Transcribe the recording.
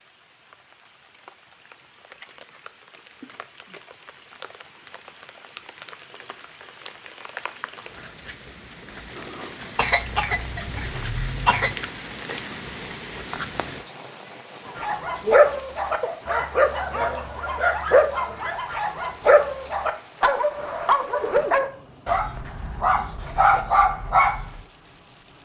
(no speech)